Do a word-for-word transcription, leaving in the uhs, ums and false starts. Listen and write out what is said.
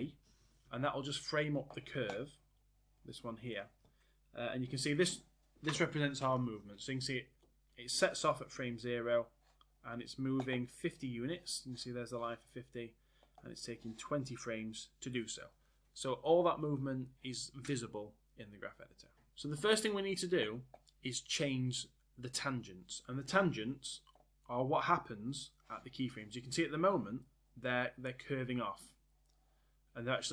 and that will just frame up the curve, this one here. Uh, and you can see this this represents our movement. So you can see it, it sets off at frame zero, and it's moving fifty units. You can see there's the line for fifty, and it's taking twenty frames to do so. So all that movement is visible in the graph editor. So the first thing we need to do is change the tangents, and the tangents are what happens at the keyframes. You can see at the moment they're they're curving off, and they're actually